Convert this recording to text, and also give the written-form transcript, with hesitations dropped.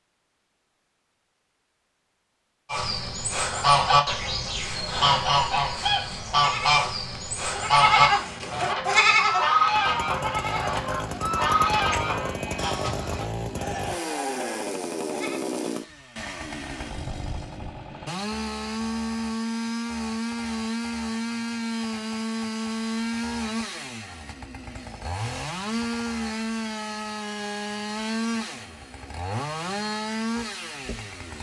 (no speech)